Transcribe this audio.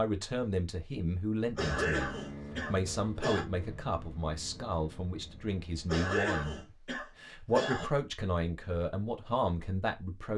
I return them to him who lent them to me. May some poet make a cup of my skull from which to drink his new wine. What reproach can I incur, and what harm can that reproach